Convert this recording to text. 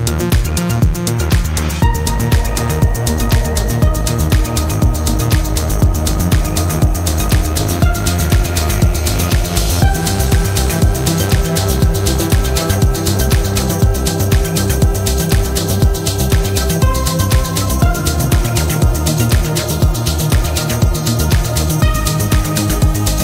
(no speech)